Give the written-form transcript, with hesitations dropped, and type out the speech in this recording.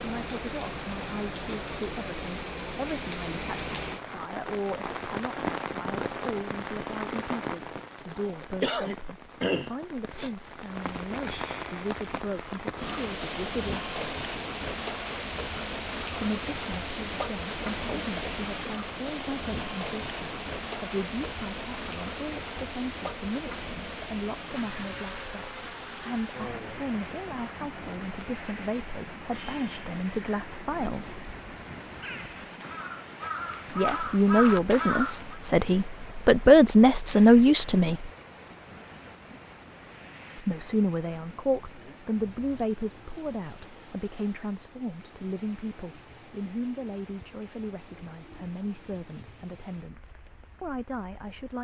When I take it off, I choose to do everything on the cat's tire, or if it's not cat's tire, it falls into 1,000 pieces. The door bursts open, and finding the prince standing alone, the wizard broke into peals of wicked laughter. The magician appeared again, and told him that he had transformed my brother into a cat, had reduced my castle and all its defences to naught, and locked them up in a black box, and, after turning all our household into different vapours, had banished them into glass phials. "Yes, you know your business," said he, "but birds' nests are no use to me." No sooner were they uncorked than the blue vapours poured out and became transformed to living people, in whom the lady joyfully recognised her many servants and attendants. Before I die, I should like